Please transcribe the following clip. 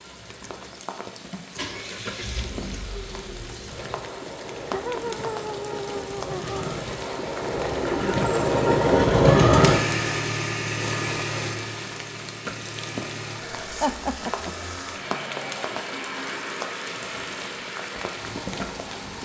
(no speech)